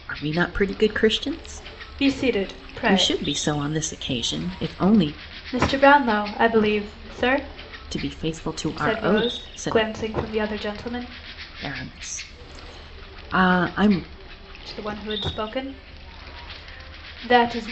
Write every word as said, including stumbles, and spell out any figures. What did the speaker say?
Are we not pretty good Christians? Be seated, pray. We should be so on this occasion, if only— Mister Brownlow, I believe, sir? To be faithful to our oath, Rose, said glancing from the other gentleman. Aramis. Ah, uh, I'm— To the one who had spoken. That is